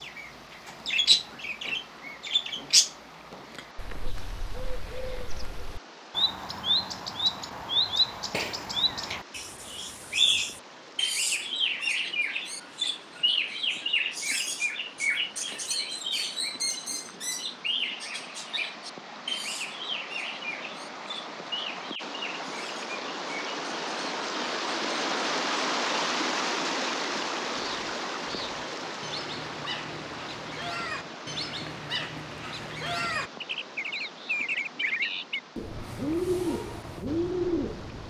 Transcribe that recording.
(no speech)